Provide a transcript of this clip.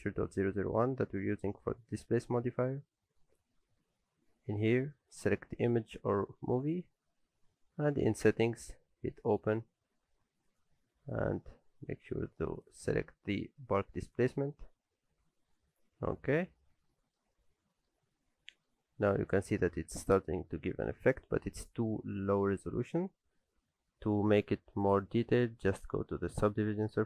that we're using for the displace modifier. In here, select image or movie, and in settings, hit open, and make sure to select the bulk displacement. Okay. Now you can see that it's starting to give an effect, but it's too low resolution. To make it more detailed, just go to the subdivision surface